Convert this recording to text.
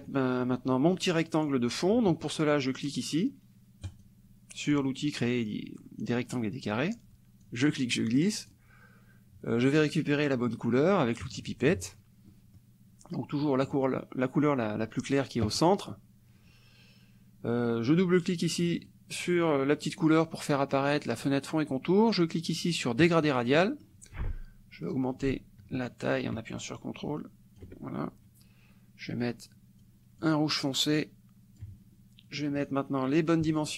maintenant mon petit rectangle de fond. Donc pour cela, je clique ici, sur l'outil créer des rectangles et des carrés. Je clique, je glisse. Je vais récupérer la bonne couleur avec l'outil pipette. Donc toujours la couleur la plus claire qui est au centre. Je double-clique ici sur la petite couleur pour faire apparaître la fenêtre fond et contour. Je clique ici sur dégradé radial. Je vais augmenter la taille en appuyant sur CTRL. Voilà. Je vais mettre un rouge foncé. Je vais mettre maintenant les bonnes dimensions